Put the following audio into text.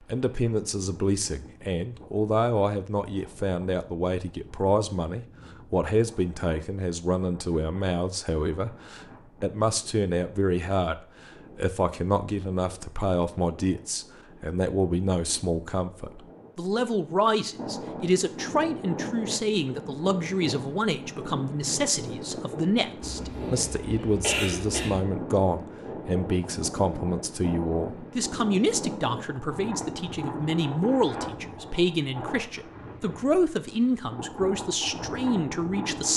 Independence is a blessing, and although I have not yet found out the way to get prize money, what has been taken has run into our mouths. However, it must turn out very hard if I cannot get enough to pay off my debts, and that will be no small comfort. The level rises. It is a trite and true saying that the luxuries of one age become the necessities of the next. Mr. Edwards is this moment gone, and begs his compliments to you all. This communistic doctrine pervades the teaching of many moral teachers, pagan and Christian. The growth of incomes grows the strain to reach the